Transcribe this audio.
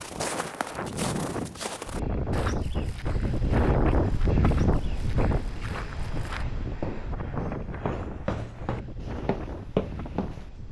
(no speech)